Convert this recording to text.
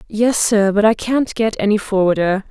Yes, sir, but I can't get any forwarder.